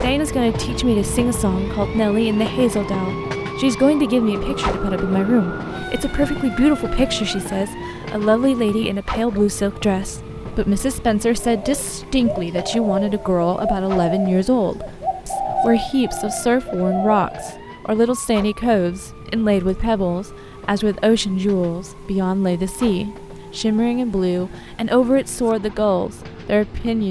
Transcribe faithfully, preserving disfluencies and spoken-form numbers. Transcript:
Diana's gonna teach me to sing a song called Nellie in the Hazel Dell. She's going to give me a picture to put up in my room. It's a perfectly beautiful picture, she says, a lovely lady in a pale blue silk dress. But Missus Spencer said distinctly that she wanted a girl about eleven years old. Were heaps of surf-worn rocks, or little sandy coves, inlaid with pebbles, as with ocean jewels. Beyond lay the sea, shimmering in blue, and over it soared the gulls, their pinions